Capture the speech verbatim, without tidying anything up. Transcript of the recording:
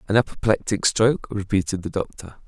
An apoplectic stroke? Repeated the doctor.